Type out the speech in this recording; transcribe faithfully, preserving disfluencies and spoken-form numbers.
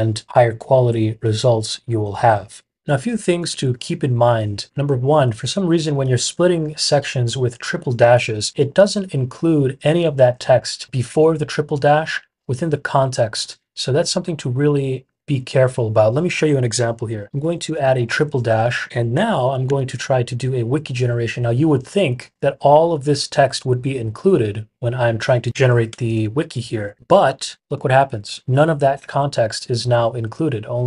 and higher quality results you will have. Now, a few things to keep in mind. Number one, for some reason, when you're splitting sections with triple dashes, it doesn't include any of that text before the triple dash within the context. So that's something to really be careful about. Let me show you an example here. I'm going to add a triple dash, and now I'm going to try to do a wiki generation. Now, you would think that all of this text would be included when I'm trying to generate the wiki here, but look what happens. None of that context is now included. Only